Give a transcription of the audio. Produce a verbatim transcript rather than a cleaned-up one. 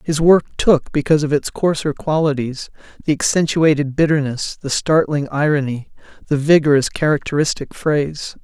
His work took, because of its coarser qualities, the accentuated bitterness, the startling irony, the vigorous characteristic phrase.